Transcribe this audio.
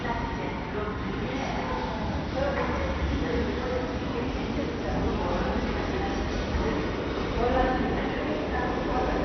(no speech)